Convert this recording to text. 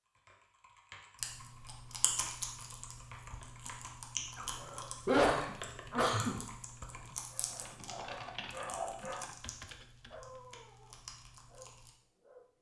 (no speech)